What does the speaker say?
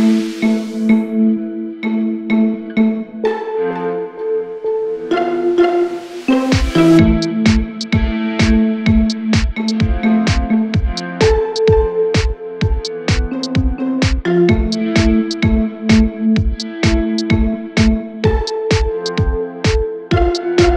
(no speech)